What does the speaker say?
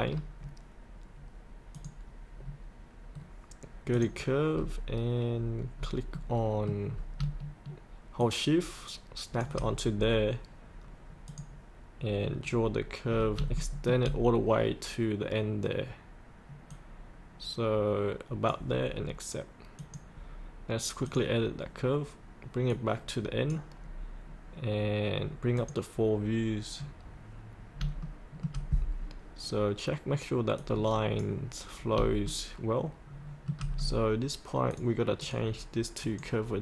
Go to curve and click on, hold shift, snap it onto there, and draw the curve, extend it all the way to the end there. So about there, and accept. Let's quickly edit that curve, bring it back to the end, and bring up the 4 views. So make sure that the lines flows well. So this point we gotta change this to curve